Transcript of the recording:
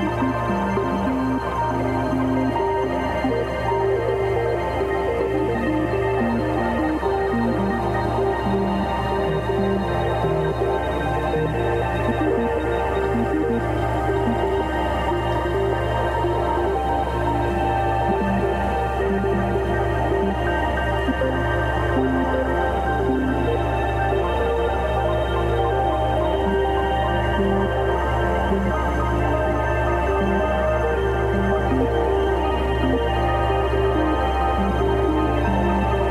(no speech)